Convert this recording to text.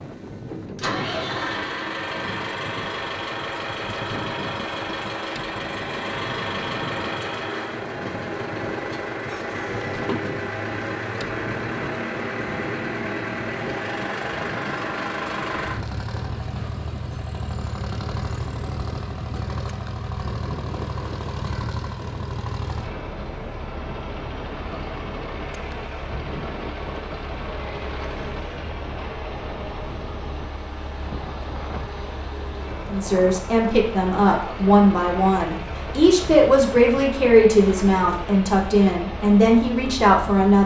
And picked them up one by one. Each bit was gravely carried to his mouth and tucked in, and then he reached out for another.